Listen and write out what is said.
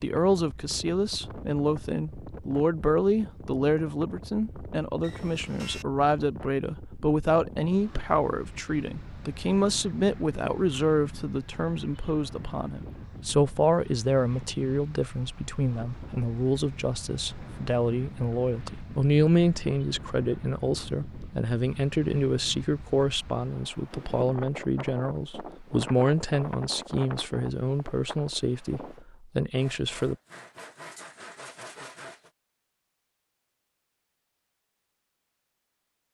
the Earls of Cassilis and Lothian, Lord Burleigh, the Laird of Liberton, and other commissioners arrived at Breda, but without any power of treating. The king must submit without reserve to the terms imposed upon him. So far is there a material difference between them and the rules of justice, fidelity, and loyalty. O'Neill maintained his credit in Ulster, and having entered into a secret correspondence with the parliamentary generals, was more intent on schemes for his own personal safety than anxious for the